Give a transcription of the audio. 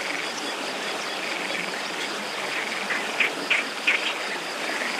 (no speech)